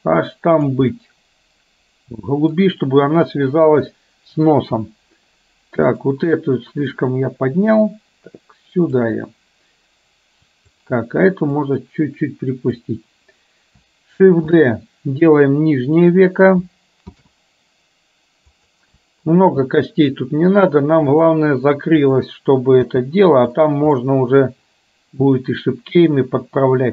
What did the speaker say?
Аж там быть. В голуби, чтобы она связалась с носом. Так, вот эту слишком я поднял. Так, сюда я. Так, а эту можно чуть-чуть припустить. Shift-D. Делаем нижнее веко. Много костей тут не надо. Нам главное закрылось, чтобы это дело. А там можно уже будет и шипкейми подправлять.